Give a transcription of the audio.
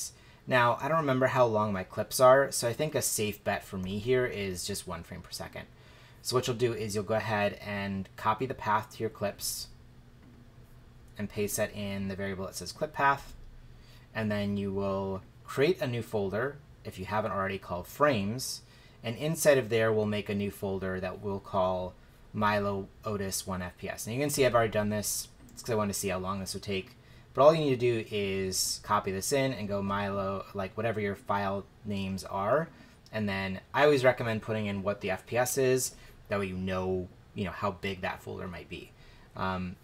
Now, I don't remember how long my clips are, so I think a safe bet for me here is just 1 frame per second. So what you'll do is you'll go ahead and copy the path to your clips and paste that in the variable that says clip path. And then you will create a new folder, if you haven't already, called frames. And inside of there, we'll make a new folder that we'll call Milo Otis 1fps. And you can see I've already done this. It's because I wanted to see how long this would take. But all you need to do is copy this in and go Milo, like whatever your file names are. And then I always recommend putting in what the FPS is. That way you know how big that folder might be.